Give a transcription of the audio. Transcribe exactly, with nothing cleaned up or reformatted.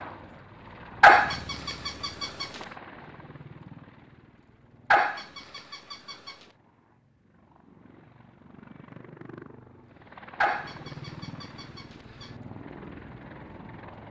(no speech)